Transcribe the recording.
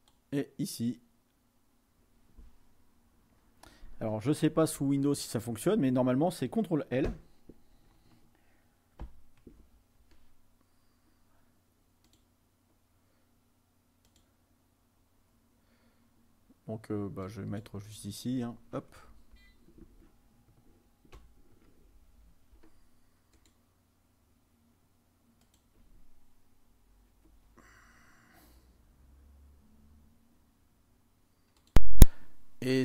et ici. Alors je ne sais pas sous Windows si ça fonctionne, mais normalement c'est CTRL L. Donc je vais mettre juste ici, hein. Hop. Et